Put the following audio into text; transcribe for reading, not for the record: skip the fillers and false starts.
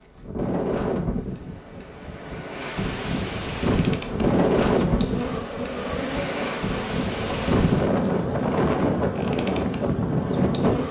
(no speech)